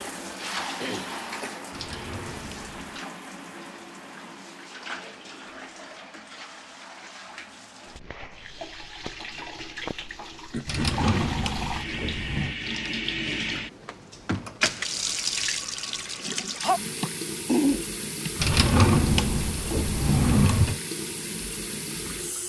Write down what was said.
(no speech)